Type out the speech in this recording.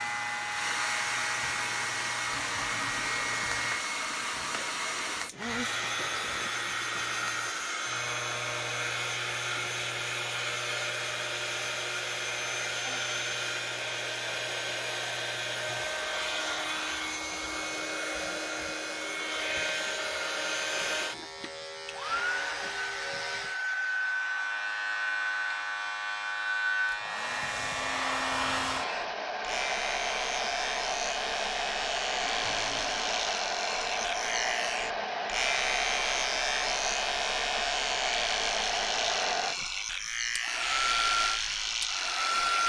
(no speech)